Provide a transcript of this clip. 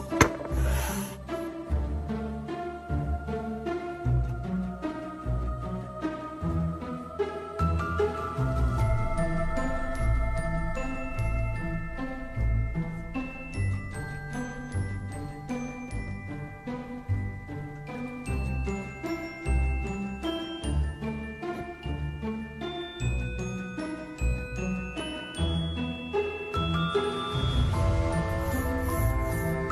(no speech)